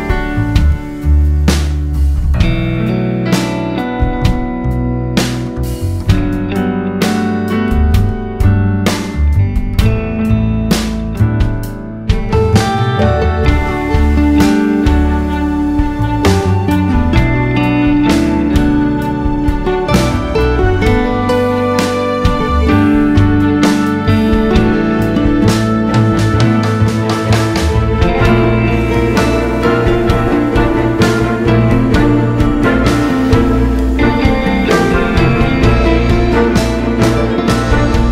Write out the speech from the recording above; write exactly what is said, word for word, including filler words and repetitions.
(no speech)